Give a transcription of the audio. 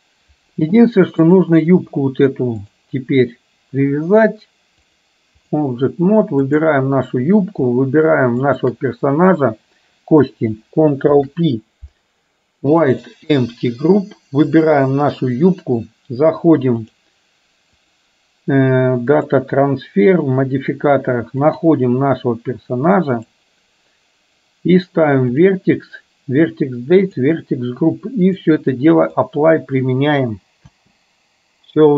Единственное, что нужно юбку вот эту теперь привязать. Object Mode, выбираем нашу юбку, выбираем нашего персонажа, Кости, Ctrl-P, White Empty Group, выбираем нашу юбку, заходим Data Transfer, в модификаторах находим нашего персонажа и ставим Vertex, Vertex Date, Vertex Group и все это дело Apply применяем. Все.